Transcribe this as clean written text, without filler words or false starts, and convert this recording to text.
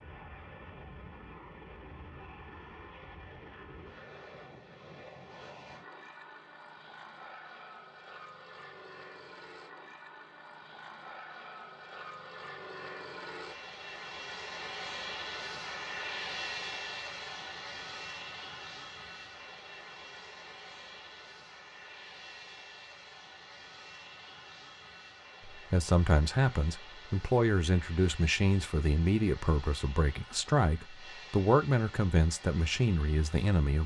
As sometimes happens, employers introduce machines for the immediate purpose of breaking a strike. The workmen are convinced that machinery is the enemy of